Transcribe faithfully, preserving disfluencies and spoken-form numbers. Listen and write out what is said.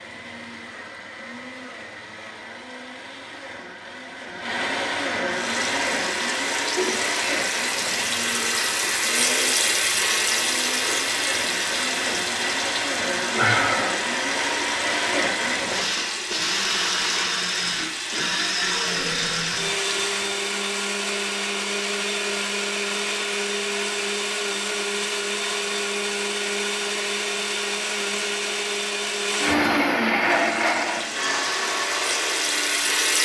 (no speech)